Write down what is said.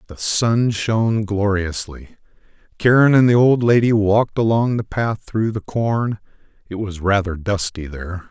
The sun shone gloriously. Karen and the old lady walked along the path through the corn. It was rather dusty there.